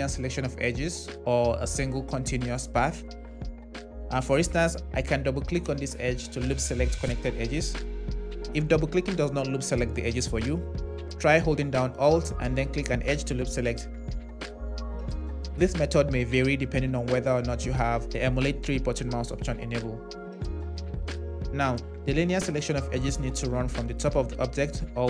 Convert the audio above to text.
a selection of edges or a single continuous path. For instance, I can double click on this edge to loop select connected edges. If double clicking does not loop select the edges for you, try holding down Alt and then click an edge to loop select. This method may vary depending on whether or not you have the emulate 3-button mouse option enabled. Now, the linear selection of edges needs to run from the top of the object all